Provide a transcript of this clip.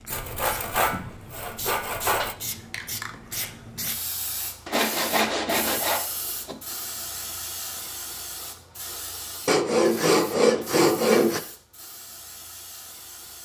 (no speech)